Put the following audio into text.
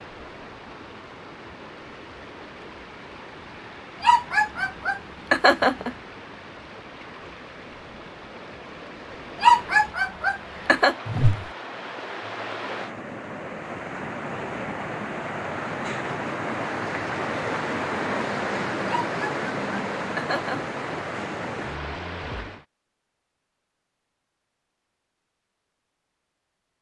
(no speech)